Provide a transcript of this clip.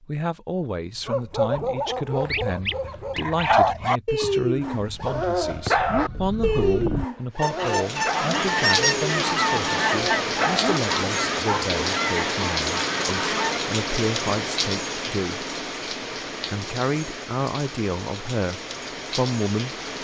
We have always, from the time each could hold a pen, delighted in epistolary correspondencies. Upon the whole, and upon all I could gather from Mrs. Fortescue, Mr. Lovelace is a very haughty man, if in a purified state too, and carried our ideal of her from woman